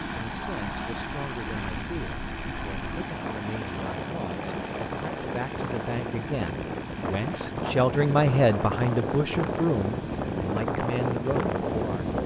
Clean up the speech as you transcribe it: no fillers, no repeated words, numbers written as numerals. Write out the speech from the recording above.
and the sense was stronger than my fear. Looking for the main where I was, I crept back to the bank again, whence, sheltering my head behind a bush of broom, I might command the road before our